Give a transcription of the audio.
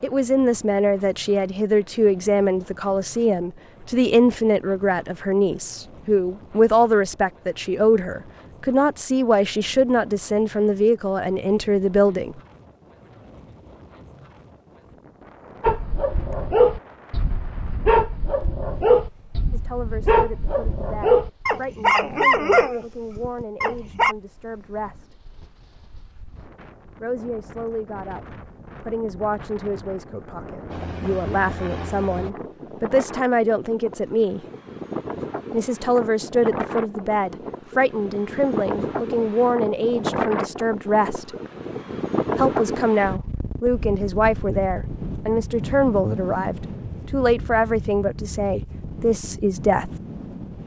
It was in this manner that she had hitherto examined the Colosseum, to the infinite regret of her niece, who, with all the respect that she owed her, could not see why she should not descend from the vehicle and enter the building. Mrs. Tulliver stood at the foot of the bed, frightened and hungry, looking worn and aged from disturbed rest. Rosier slowly got up, putting his watch into his waistcoat pocket. "You are laughing at someone, but this time I don't think it's at me." Mrs. Tulliver stood at the foot of the bed, frightened and trembling, looking worn and aged from disturbed rest. Help was come now. Luke and his wife were there, and Mr. Turnbull had arrived, too late for everything but to say, "This is death."